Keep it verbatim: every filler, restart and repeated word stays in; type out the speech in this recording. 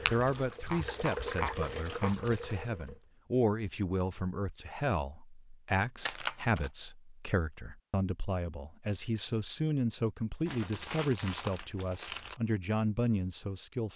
There are but three steps, says Butler, from earth to heaven, or, if you will, from earth to hell: acts, habits, character. Undepliable, as he so soon and so completely discovers himself to us under John Bunyan's so skillful